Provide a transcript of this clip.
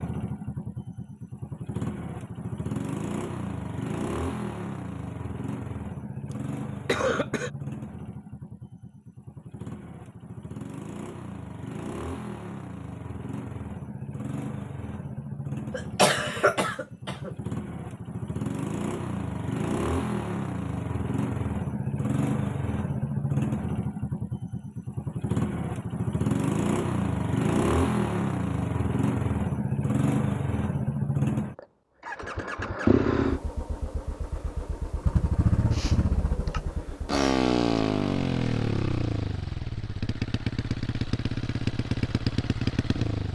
(no speech)